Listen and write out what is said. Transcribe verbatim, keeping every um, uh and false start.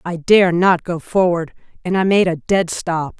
I dare not go forward, and I made a dead stop.